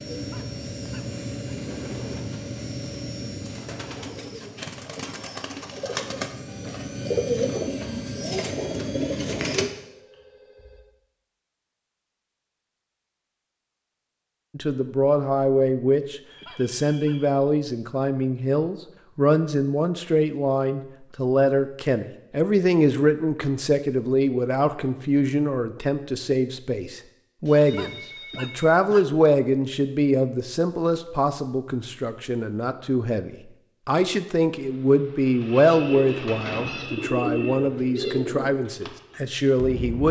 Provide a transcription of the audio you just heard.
To the broad highway which, descending valleys and climbing hills, runs in one straight line to Letterkenny. Everything is written consecutively without confusion or attempt to save space. Wagons. A traveler's wagon should be of the simplest possible construction and not too heavy. I should think it would be well worth while to try one of these contrivances, as surely he would